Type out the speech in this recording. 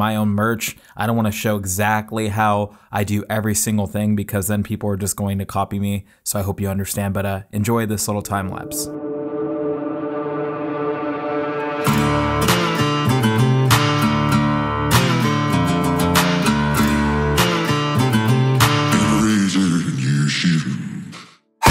my own merch. I don't want to show exactly how I do every single thing because then people are just going to copy me. So I hope you understand, but enjoy this little time lapse.